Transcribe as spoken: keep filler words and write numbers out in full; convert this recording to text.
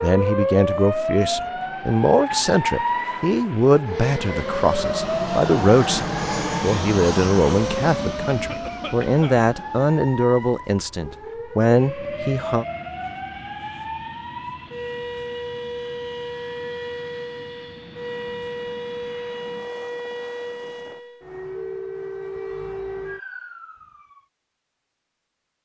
Then he began to grow fiercer and more eccentric. He would batter the crosses by the roadside, for he lived in a Roman Catholic country. For in that unendurable instant, when he hung